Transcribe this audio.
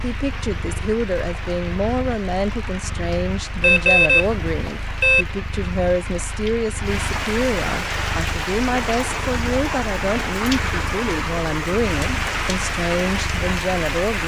He pictured this Hilda as being more romantic and strange than Janet or Green. He pictured her as mysteriously superior. I shall do my best for you, but I don't mean to be bullied while I'm doing it. And strange than Janet or Green.